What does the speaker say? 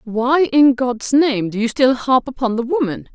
Why in God's name do you still harp upon the woman?